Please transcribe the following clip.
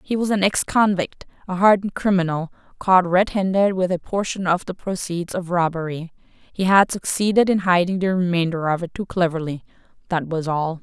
He was an ex-convict, a hardened criminal, caught red-handed with a portion of the proceeds of robbery. He had succeeded in hiding the remainder of it too cleverly. That was all.